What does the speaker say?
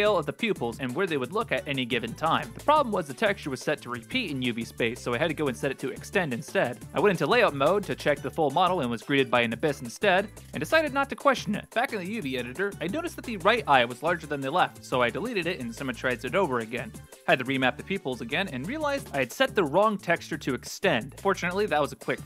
of the pupils and where they would look at any given time. The problem was the texture was set to repeat in UV space, so I had to go and set it to extend instead. I went into layout mode to check the full model and was greeted by an abyss instead, and decided not to question it. Back in the UV editor, I noticed that the right eye was larger than the left, so I deleted it and symmetrized it over again. Had to remap the pupils again and realized I had set the wrong texture to extend. Fortunately, that was a quick